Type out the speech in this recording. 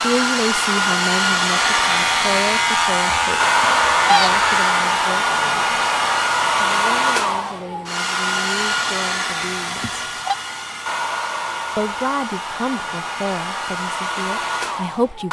Here you may see how men have much to pass toil to show and hope, to walk to the man's work. And the world allows away in imagining new forms of beings. So glad you've come to fulfill, said Mrs. Deer. I hoped you'd